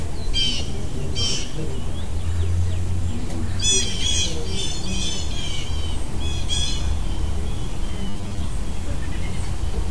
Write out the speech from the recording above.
(no speech)